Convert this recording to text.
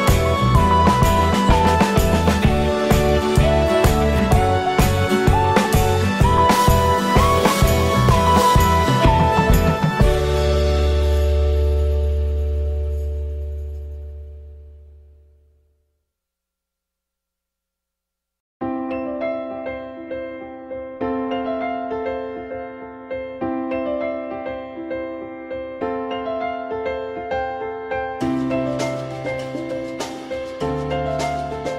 (no speech)